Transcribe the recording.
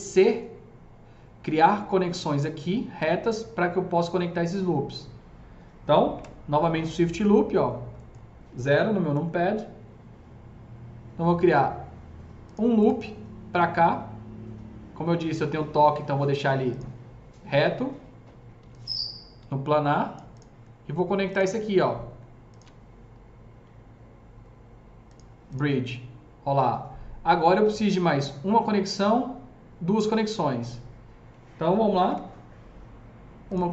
criar conexões aqui, retas, para que eu possa conectar esses loops. Então, novamente o shift loop, ó, 0 no meu numpad. Então, vou criar um loop para cá. Como eu disse, eu tenho toque, então vou deixar ali reto, no planar. E vou conectar isso aqui, ó. Bridge. Olha lá. Agora eu preciso de mais uma conexão, 2 conexões. Então, vamos lá.